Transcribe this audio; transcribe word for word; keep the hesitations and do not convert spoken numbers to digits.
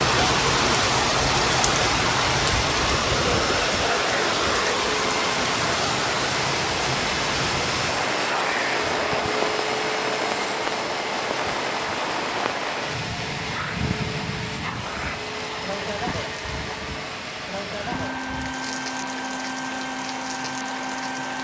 Right there.